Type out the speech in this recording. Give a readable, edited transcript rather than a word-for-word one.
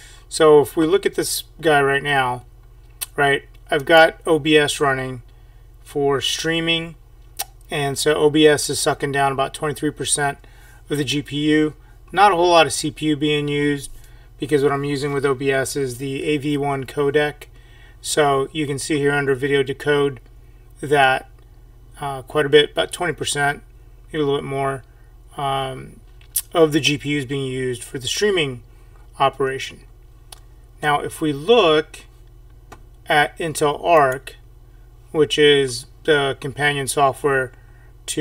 So if we look at this guy right now, right, I've got OBS running for streaming, and so OBS is sucking down about 23% of the GPU. Not a whole lot of CPU being used, because what I'm using with OBS is the AV1 codec. So you can see here under video decode that quite a bit, about 20%, maybe a little bit more, of the GPU is being used for the streaming operation. Now if we look at Intel Arc, which is the companion software